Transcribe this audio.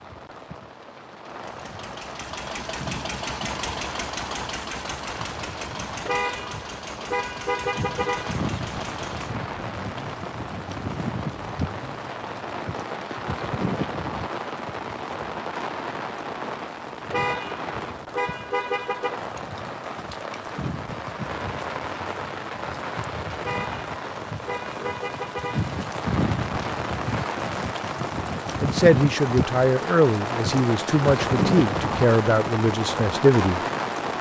It said he should retire early as he was too much fatigued to care about religious festivity.